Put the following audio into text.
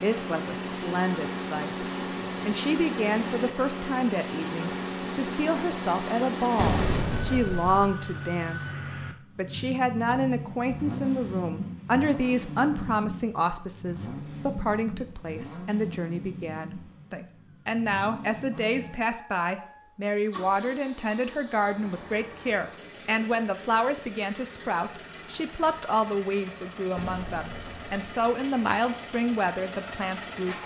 It was a splendid sight, and she began for the first time that evening to feel herself at a ball. She longed to dance, but she had not an acquaintance in the room. Under these unpromising auspices, the parting took place and the journey began. And now, as the days passed by, Mary watered and tended her garden with great care, and when the flowers began to sprout, she plucked all the weeds that grew among them, and so in the mild spring weather the plants grew